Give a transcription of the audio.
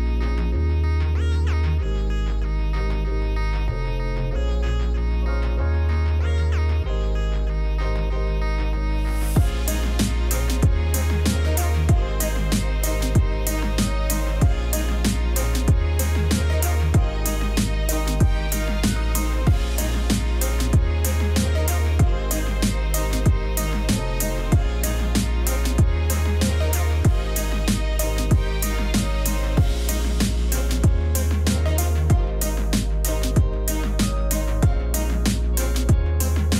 (no speech)